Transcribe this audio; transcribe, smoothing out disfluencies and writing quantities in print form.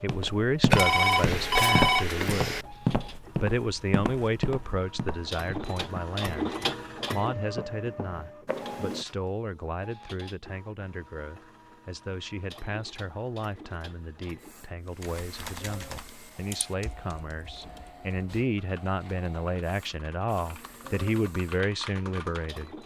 It was weary struggling by this path through the wood, but it was the only way to approach the desired point by land. Maud hesitated not, but stole or glided through the tangled undergrowth, as though she had passed her whole lifetime in the deep, tangled ways of the jungle. Any slave commerce, and indeed had not been in the late action at all, that he would be very soon liberated.